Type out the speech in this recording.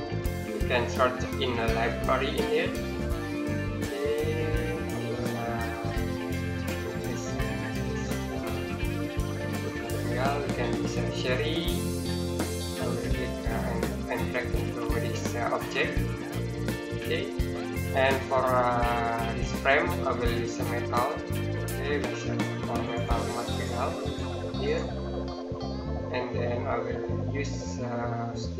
You can search in a library in here. You can bisa sharing and drag into this object. Okay, and for this frame I will use a metal. Okay, we search for metal material here, and then I will use